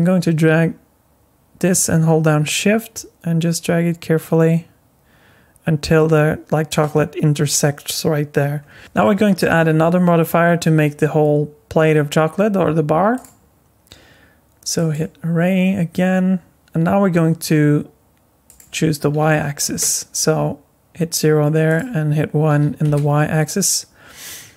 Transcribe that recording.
I'm going to drag this and hold down Shift and just drag it carefully until the light chocolate intersects right there. Now we're going to add another modifier to make the whole plate of chocolate or the bar. So hit Array again, and now we're going to choose the Y-axis. So hit 0 there and hit 1 in the Y-axis.